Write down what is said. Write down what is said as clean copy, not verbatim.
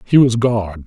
He was God.